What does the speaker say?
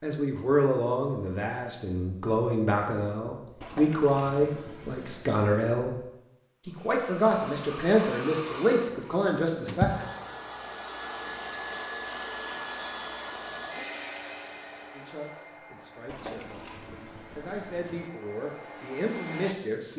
As we whirl along in the vast and glowing bacchanal, we cry, like Sgoneril, he quite forgot that Mr. Panther and Mr. Lynx could climb just as fast. Chuck and Striped Chipmunk. As I said before, the Imp of Mischief